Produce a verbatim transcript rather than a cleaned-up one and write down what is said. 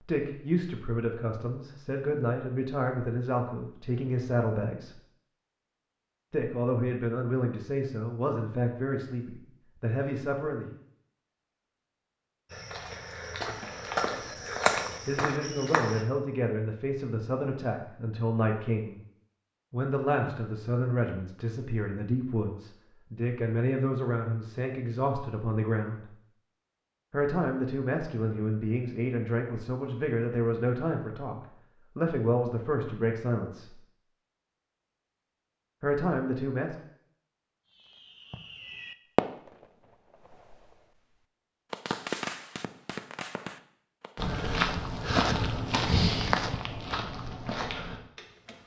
Dick, used to primitive customs, said good night and retired within his alcove, taking his saddle bags. Dick, although he had been unwilling to say so, was in fact very sleepy. The heavy supper and the His division alone had held together in the face of the Southern attack until night came. When the last of the Southern regiments disappeared in the deep woods, Dick and many of those around him sank exhausted upon the ground. For a time the two masculine human beings ate and drank with so much vigor that there was no time for talk. Leffingwell was the first to break silence. For a time the two mas